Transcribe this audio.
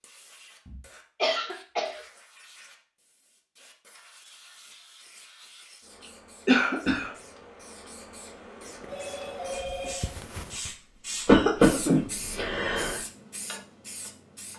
(no speech)